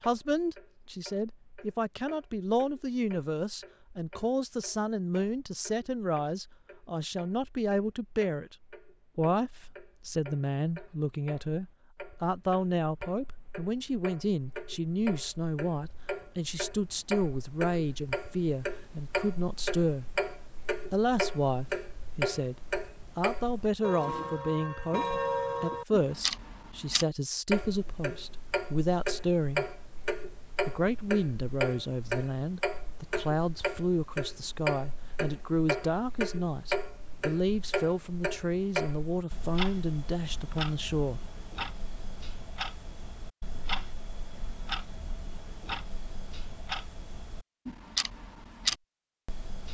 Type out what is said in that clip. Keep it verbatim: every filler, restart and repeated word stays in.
"Husband," she said, "if I cannot be Lord of the universe, and cause the sun and moon to set and rise, I shall not be able to bear it." "Wife," said the man, looking at her, "art thou now Pope?" And when she went in she knew Snow white, and she stood still with rage and fear, and could not stir. "Alas, wife," he said, "art thou better off for being Pope?" At first she sat as stiff as a post, without stirring. A great wind arose over the land, the clouds flew across the sky, and it grew as dark as night. The leaves fell from the trees, and the water foamed and dashed upon the shore.